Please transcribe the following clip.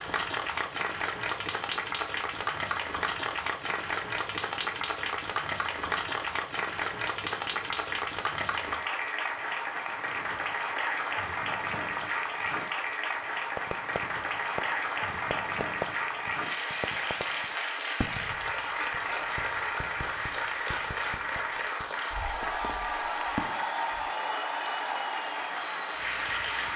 (no speech)